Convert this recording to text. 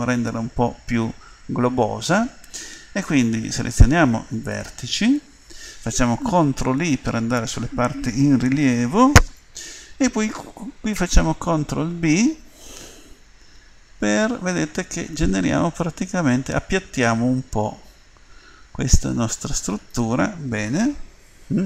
renderla un po' più globosa, e quindi selezioniamo i vertici, facciamo CTRL I per andare sulle parti in rilievo, e poi qui facciamo CTRL B per, vedete che generiamo praticamente, appiattiamo un po' questa nostra struttura. Bene.